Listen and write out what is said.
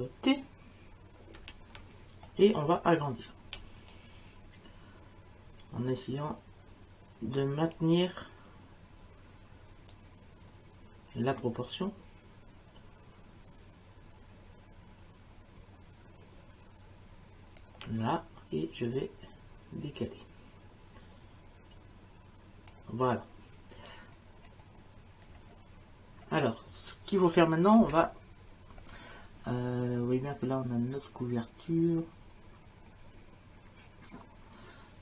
T. Et on va agrandir. En essayant de maintenir la proportion. Là, et je vais décaler. Voilà. Alors, ce qu'il faut faire maintenant, on va... vous voyez bien que là, on a notre couverture.